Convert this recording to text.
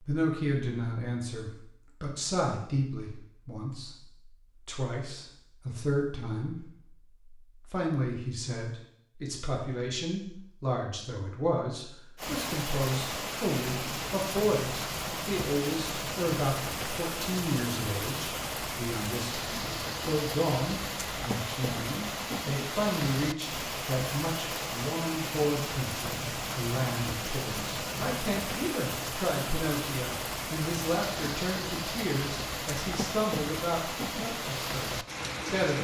Pinocchio did not answer, but sighed deeply once, twice, a third time. Finally he said, its population, large though it was composed wholly of boys. The oldest were about 14 years of age, the youngest were grown, much young. They finally reached that much longed-for country, the land of toys. I can't either, cried Pinocchio, and his laughter turned to tears as he stumbled about helplessly.